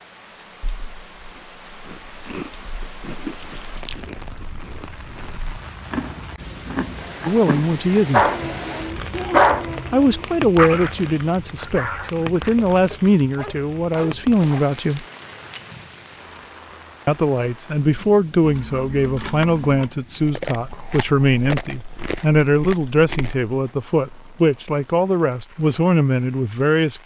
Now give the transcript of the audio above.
Willing what he isn't. I was quite aware that you did not suspect, till within the last meeting or two, what I was feeling about you. Out the lights, and before doing so gave a final glance at Sue's cot, which remained empty, and at her little dressing table at the foot, which, like all the rest, was ornamented with various